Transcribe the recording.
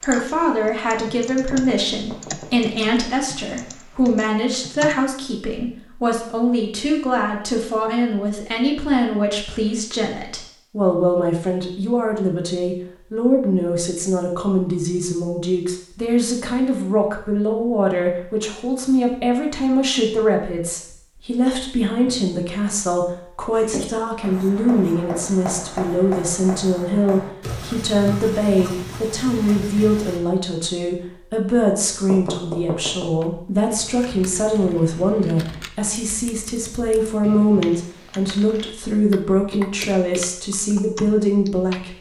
Her father had given permission, and Aunt Esther, who managed the housekeeping, was only too glad to fall in with any plan which pleased Janet. Well, my friend, you are at liberty. Lord knows it's not a common disease among dukes. There's a kind of rock below water which holds me up every time I shoot the rapids. He left behind him the castle, quite dark and looming in its mist below the Sentinel Hill. He turned the bay, the town revealed a light or two. A bird screamed on the ebb shore. That struck him suddenly with wonder, as he ceased his playing for a moment, and looked through the broken trellis to see the building black